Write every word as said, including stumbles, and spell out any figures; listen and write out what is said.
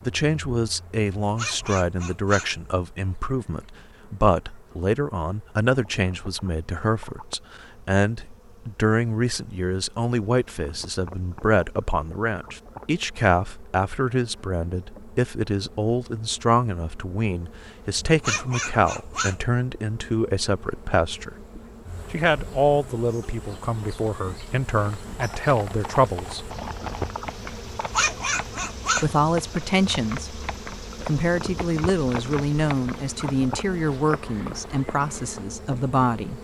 The change was a long stride in the direction of improvement, but later on another change was made to Herefords, and during recent years only white faces have been bred upon the ranch. Each calf, after it is branded, if it is old and strong enough to wean, is taken from the cow and turned into a separate pasture. She had all the little people come before her in turn and tell their troubles. With all its pretensions, comparatively little is really known as to the interior workings and processes of the body.